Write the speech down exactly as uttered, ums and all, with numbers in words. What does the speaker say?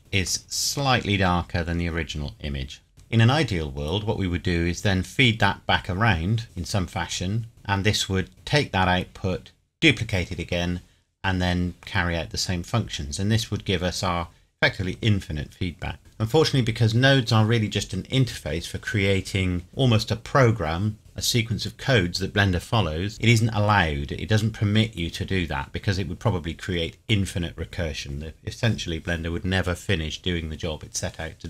is slightly darker than the original image. In an ideal world, what we would do is then feed that back around in some fashion, and this would take that output, duplicate it again, and then carry out the same functions. And this would give us our effectively infinite feedback. Unfortunately, because nodes are really just an interface for creating almost a program, a sequence of codes that Blender follows, it isn't allowed. It doesn't permit you to do that because it would probably create infinite recursion. Essentially, Blender would never finish doing the job it set out to do.